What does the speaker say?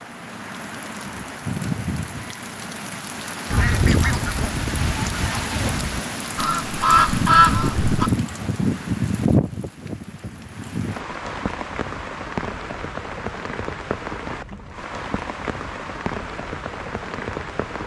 (no speech)